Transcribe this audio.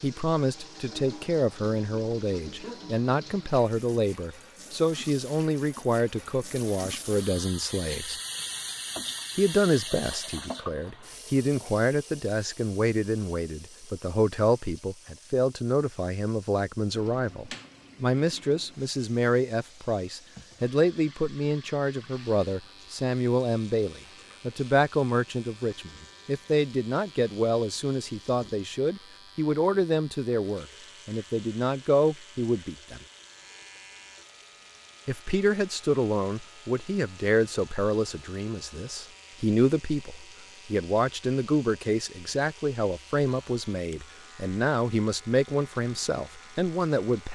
He promised to take care of her in her old age and not compel her to labor, so she is only required to cook and wash for a dozen slaves. He had done his best, he declared. He had inquired at the desk and waited, but the hotel people had failed to notify him of Lackman's arrival. My mistress, Mrs. Mary F. Price, had lately put me in charge of her brother, Samuel M. Bailey, a tobacco merchant of Richmond. If they did not get well as soon as he thought they should, he would order them to their work, and if they did not go, he would beat them. If Peter had stood alone, would he have dared so perilous a dream as this? He knew the people. He had watched in the Goober case exactly how a frame-up was made, and now he must make one for himself, and one that would